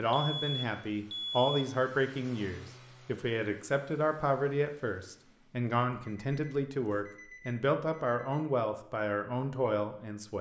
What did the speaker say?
We'd all have been happy all these heartbreaking years if we had accepted our poverty at first and gone contentedly to work and built up our own wealth by our own toil and sweat.